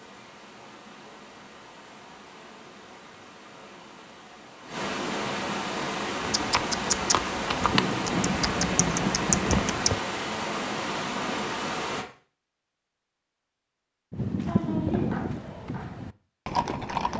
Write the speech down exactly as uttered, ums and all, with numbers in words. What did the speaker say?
(no speech)